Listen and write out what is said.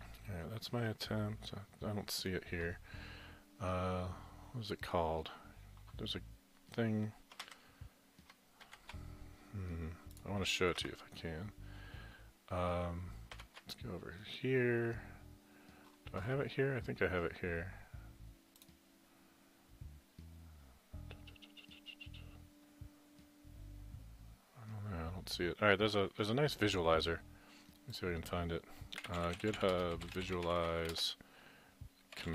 Alright, that's my attempt. I don't see it here. What is it called? There's a thing. I want to show it to you if I can. Let's go over here. Do I have it here? I think I have it here. I don't see it. Alright, there's a nice visualizer. Let's see if I can find it. GitHub visualize